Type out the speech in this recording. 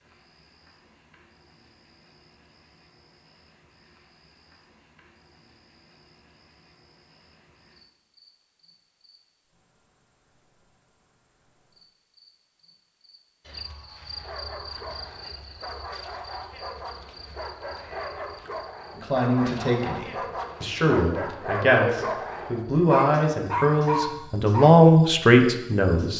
Declining to take me. Sure, I guess. With blue eyes and curls and a long, straight nose.